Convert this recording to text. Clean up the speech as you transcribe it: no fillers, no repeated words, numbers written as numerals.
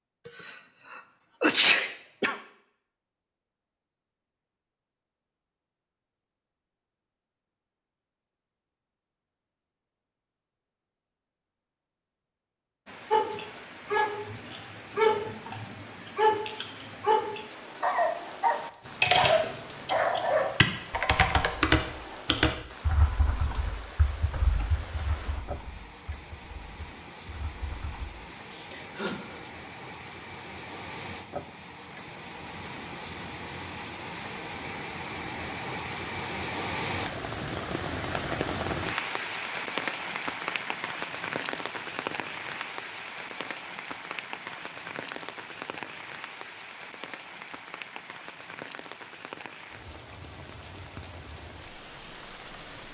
(no speech)